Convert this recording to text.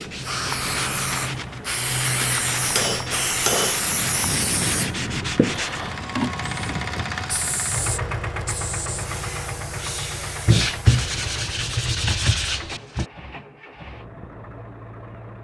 (no speech)